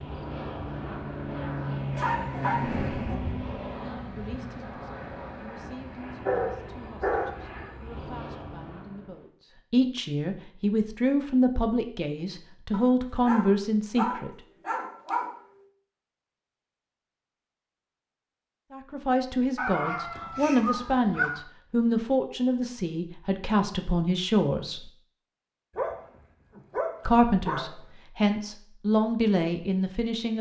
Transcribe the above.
Released his prisoner and received in his place 2 hostages who were fast bound in the boats. Each year he withdrew from the public gaze to hold converse in secret, sacrificed to his gods one of the Spaniards whom the fortune of the sea had cast upon his shores. Carpenters, hence long delay in the finishing